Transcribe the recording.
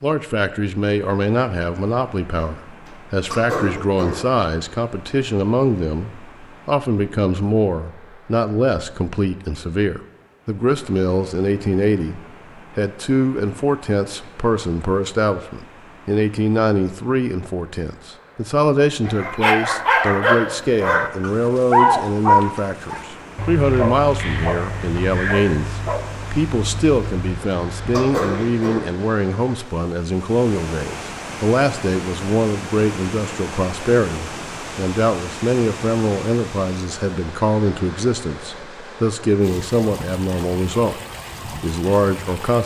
Large factories may or may not have monopoly power. As factories grow in size, competition among them often becomes more, not less, complete and severe. The grist mills in 1880 had 2 4/10 person per establishment. In 1890, 3 4/10. Consolidation took place on a great scale in railroads and in manufacturers. 300 miles from here, in the Alleghenies, people still can be found spinning and weaving and wearing homespun as in colonial days. The last date was one of great industrial prosperity, and doubtless many ephemeral enterprises had been called into existence, thus giving a somewhat abnormal result. Is large or